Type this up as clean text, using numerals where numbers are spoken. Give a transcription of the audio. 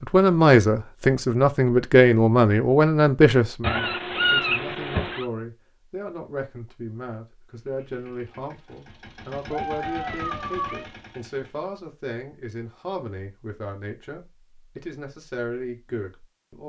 But when a miser thinks of nothing but gain or money, or when an ambitious man thinks of nothing but glory, they are not reckoned to be mad, because they are generally harmful, and are thought worthy of being hated. In so far as a thing is in harmony with our nature, it is necessarily good.